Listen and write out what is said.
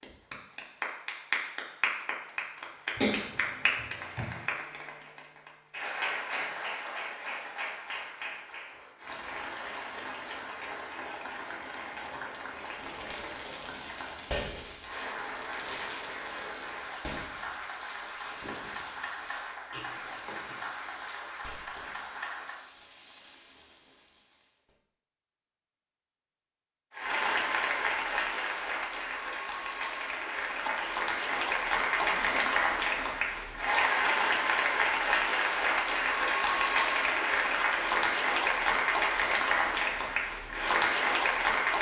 (no speech)